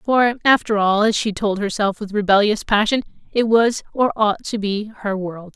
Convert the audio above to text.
For, after all, as she told herself with rebellious passion, it was or ought to be her world.